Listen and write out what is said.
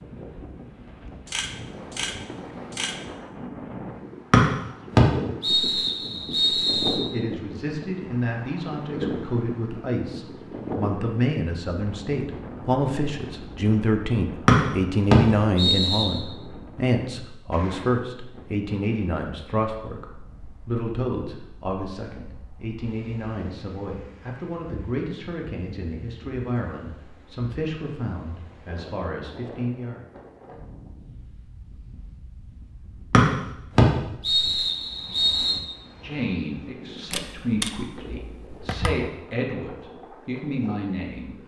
It is resisted in that these objects were coated with ice. Month of May in a southern state. Fall of fishes, June 13, 1889 in Holland. Ants, August 1st, 1889, Strasbourg. Little toads, August 2nd, 1889, Savoy. After one of the greatest hurricanes in the history of Ireland, some fish were found as far as 15 yards. Jane, accept me quickly. Say, Edward, give me my name.